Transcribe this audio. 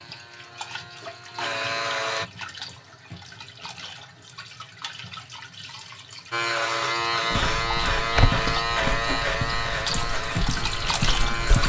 (no speech)